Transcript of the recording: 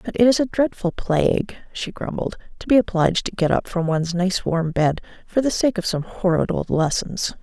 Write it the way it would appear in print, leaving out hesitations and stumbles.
"But it is a dreadful plague," she grumbled, "to be obliged to get up from one's nice warm bed for the sake of some horrid old lessons."